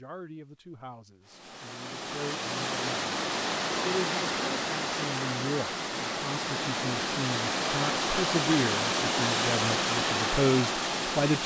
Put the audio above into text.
majority of the two houses. It is an important action in Europe that constitutional change cannot persevere if the government which is opposed by the